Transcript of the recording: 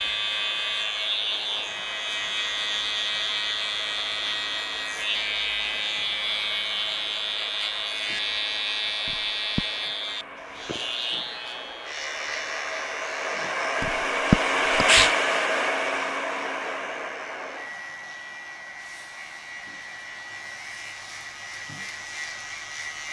(no speech)